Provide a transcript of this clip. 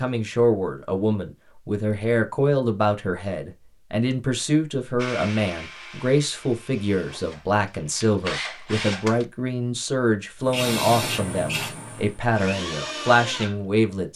Coming shoreward, a woman, with her hair coiled about her head, and in pursuit of her a man, graceful figures of black and silver, with a bright green surge flowing off from them, a pattern of flashing wavelets